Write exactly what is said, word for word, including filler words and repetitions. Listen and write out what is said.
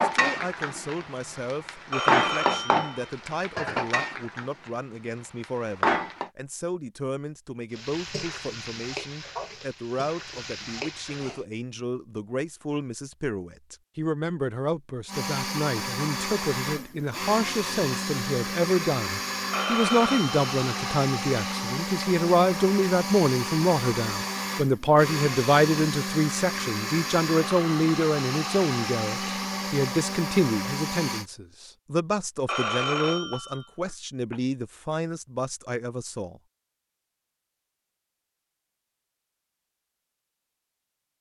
Still I consoled myself with the reflection that the tide of the luck would not run against me forever, and so determined to make a bold push for information at the route of that bewitching little angel, the graceful Missus Pirouette. He remembered her outburst of that night and interpreted it in a harsher sense than he had ever done. He was not in Dublin at the time of the accident, as he had arrived only that morning from Rotterdam, when the party had divided into three sections, each under its own leader and in its own garret. He had discontinued his attendances. The bust of the general was unquestionably the finest bust I ever saw.